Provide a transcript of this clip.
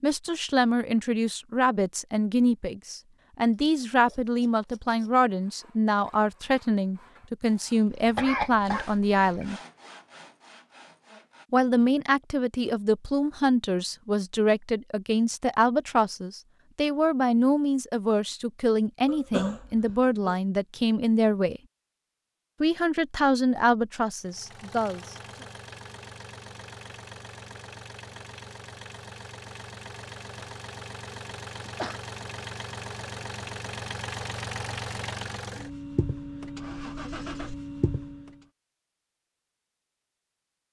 Mr. Schlemmer introduced rabbits and guinea pigs, and these rapidly multiplying rodents now are threatening to consume every plant on the island. While the main activity of the plume hunters was directed against the albatrosses, they were by no means averse to killing anything in the bird line that came in their way. 300,000 albatrosses, gulls,